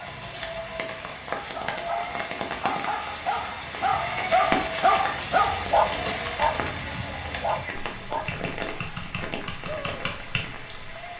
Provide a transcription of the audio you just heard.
(no speech)